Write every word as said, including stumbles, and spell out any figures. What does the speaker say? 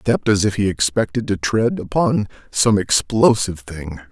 stepped as if he expected to tread upon some explosive thing.